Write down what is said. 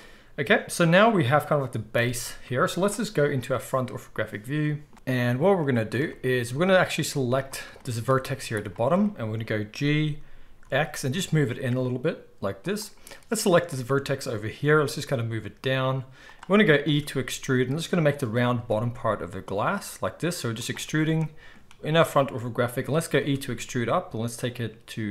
Okay, so now we have kind of like the base here. So let's just go into our front orthographic view. And what we're gonna do is we're gonna actually select this vertex here at the bottom, and we're gonna go G, X, and just move it in a little bit like this. Let's select this vertex over here. Let's just kind of move it down. We're gonna go E to extrude, and I'm just gonna make the round bottom part of the glass like this. So we're just extruding in our front orthographic, and let's go E to extrude up, and let's take it to